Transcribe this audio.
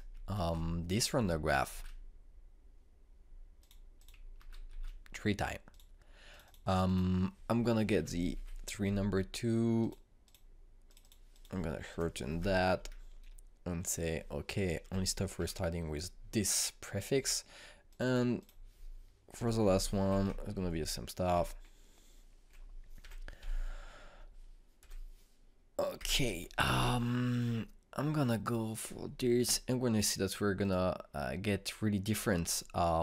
this from the graph 3 times. I'm gonna get the 3 number 2. I'm gonna shorten that and say, okay, only stuff we're starting with this prefix. And for the last one, it's gonna be the same stuff. Okay, I'm gonna go for this, and we're gonna see that we're gonna get really different